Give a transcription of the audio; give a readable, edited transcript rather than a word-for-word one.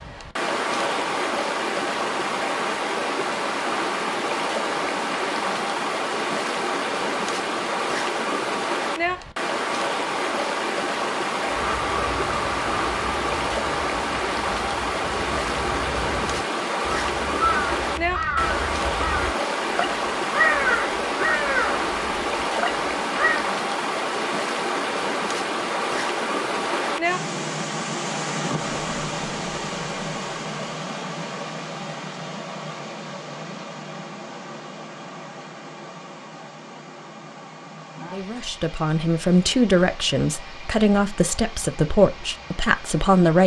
I rushed upon him from 2 directions, cutting off the steps of the porch, the paths upon the right.